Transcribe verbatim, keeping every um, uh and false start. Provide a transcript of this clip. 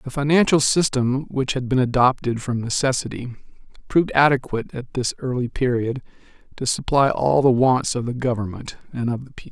The financial system, which had been adopted from necessity, proved adequate at this early period to supply all the wants of the government and of the people.